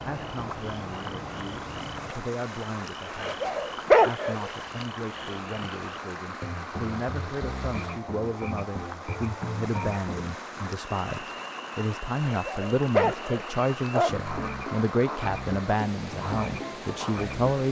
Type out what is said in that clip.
Ask not why, my little feet, for they are blind at the heart. Ask not that ungrateful renegade children, for you never heard a son speak well of the mother whom he had abandoned and despised. It is time enough for little men to take charge of the ship when the great captain abandons her home, which she will tolerate